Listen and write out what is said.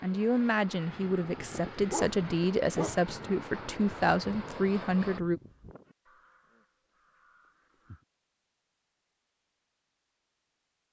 And do you imagine he would have accepted such a deed as a substitute for 2,300 rupees?